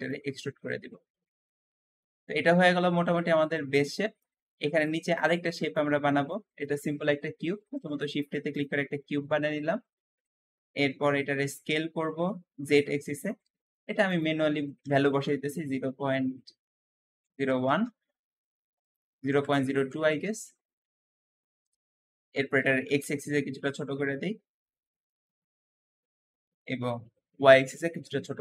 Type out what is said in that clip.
ফ্যাক্টরে extrude করে দিব। তো এটা হয়ে গেল মোটামুটি আমাদের বেস শেপ। এখানে নিচে আরেকটা শেপ আমরা বানাবো, এটা সিম্পল একটা কিউব। প্রথমত শিফটেতে ক্লিক করে একটা কিউব বানিয়ে নিলাম। এরপর এটারে স্কেল করব জেড এক্সিসে। এটা আমি ম্যানুয়ালি ভ্যালু বসিয়ে দিতেছি 0.01 0.02 আই গেস। এরপর এটার এক্স এক্সিসে কিছুটা ছোট করে দেই এবং ওয়াই এক্সিসে কিছুটা ছোট